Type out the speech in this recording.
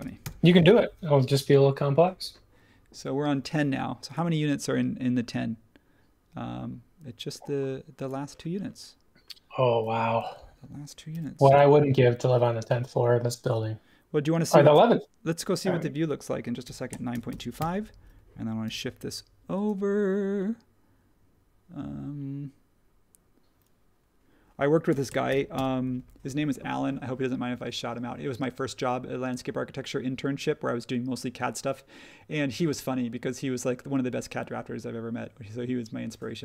Funny. You can do it. It'll just be a little complex. So we're on 10 now. So how many units are in the 10? It's just the last 2 units. Oh, wow. The last 2 units. What I wouldn't give to live on the 10th floor of this building. Well, do you want to see? 11th. Let's go see what the view looks like in just a second. 9.25. And I want to shift this over. I worked with this guy. His name is Alan. I hope he doesn't mind if I shout him out. It was my first job, a landscape architecture internship where I was doing mostly CAD stuff. And he was funny because he was like one of the best CAD drafters I've ever met. So he was my inspiration.